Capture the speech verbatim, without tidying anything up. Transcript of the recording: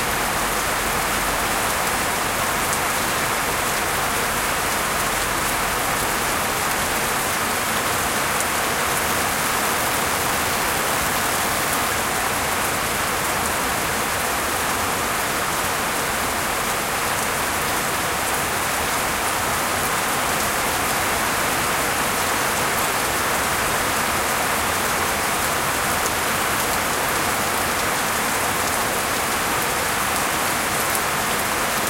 (no speech)